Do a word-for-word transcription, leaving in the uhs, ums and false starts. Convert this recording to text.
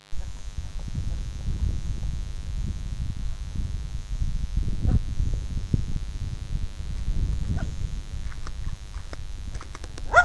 (no speech)